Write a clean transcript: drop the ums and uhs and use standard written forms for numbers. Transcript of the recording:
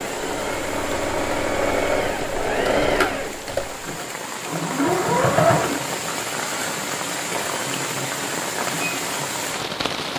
(no speech)